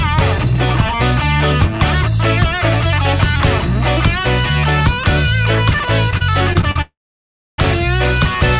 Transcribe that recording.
(no speech)